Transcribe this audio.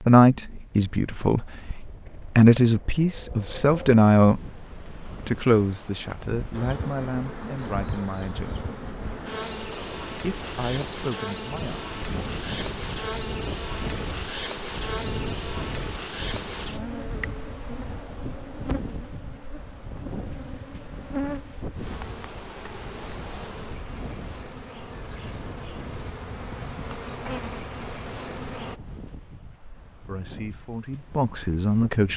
The night is beautiful, and it is a piece of self-denial to close the shutter, light my lamp, and write in my journal. If I have spoken to my aunt for I see 40 boxes on the coach